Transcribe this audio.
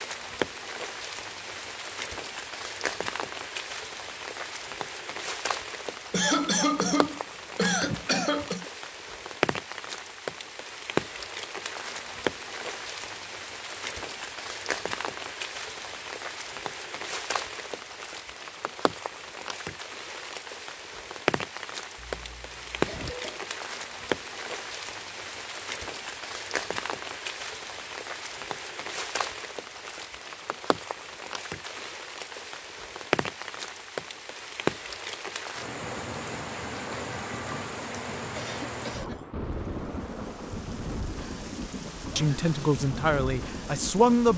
Tentacles entirely, I swung the